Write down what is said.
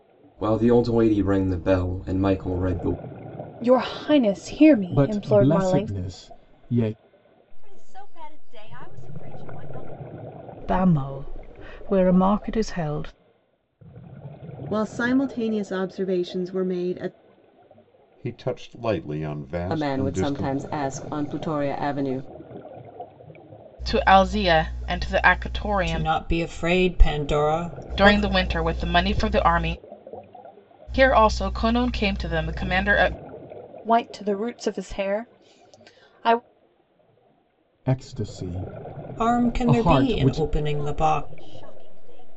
While the old lady rang the bell and Michael read the... Your Highness, hear me, implored Marlanx. Yet... so bad a day, I was afraid you might not... Bamo, where a market is held. While simultaneous observations were made at... He touched lightly on vast... A man would sometimes ask on Plutoria Avenue. To Alzia and to the Acatorium. Do not be afraid, Pandora. During the winter with the money for the army. Here also Konon came to them, the commander at... White to the roots of his hair. Ecstasy. Harm can there be in opening the box?